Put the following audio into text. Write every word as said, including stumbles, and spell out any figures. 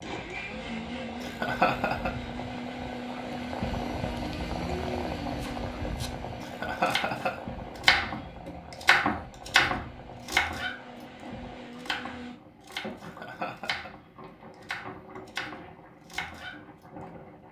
(no speech)